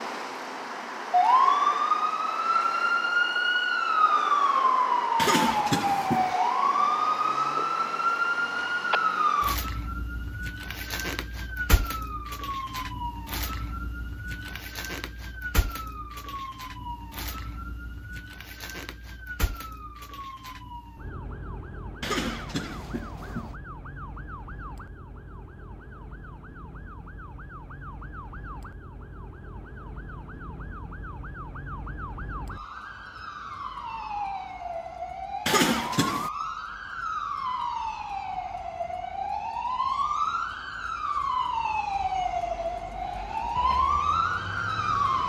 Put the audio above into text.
(no speech)